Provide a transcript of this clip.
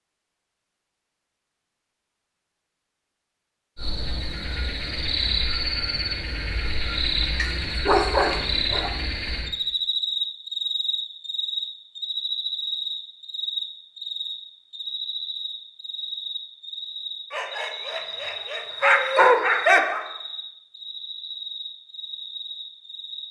(no speech)